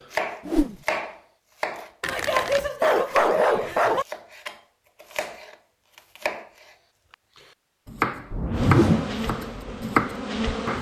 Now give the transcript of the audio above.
(no speech)